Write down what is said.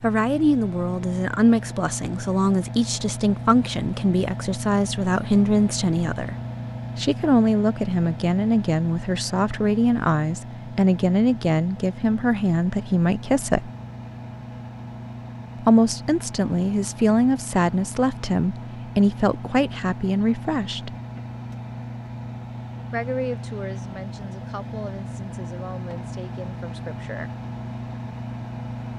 Variety in the world is an unmixed blessing so long as each distinct function can be exercised without hindrance to any other. She could only look at him again and again with her soft, radiant eyes, and again give him her hand that he might kiss it. Almost instantly his feeling of sadness left him, and he felt quite happy and refreshed. Gregory of Tours mentions a couple of instances of omens taken from Scripture.